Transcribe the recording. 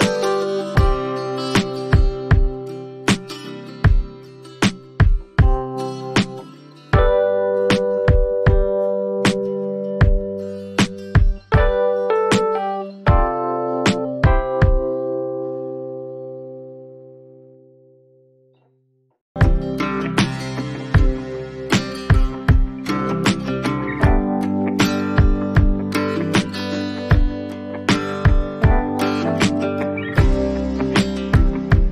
(no speech)